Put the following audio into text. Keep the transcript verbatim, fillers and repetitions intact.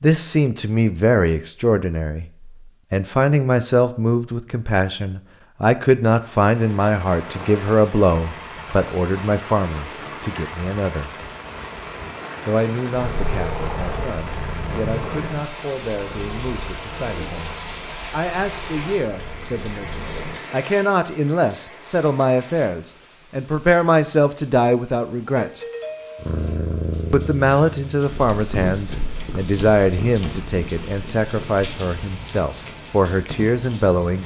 This seemed to me very extraordinary, and finding myself moved with compassion, I could not find in my heart to give her a blow, but ordered my farmer to get me another. Though I knew not the cat was my son, yet I could not forbear being moved at the sight of him. "I ask a year," said the merchant. "I cannot, in less, settle my affairs, and prepare myself to die without regret." Put the mallet into the farmer's hands, and desired him to take it and sacrifice her himself for her tears and bellowing,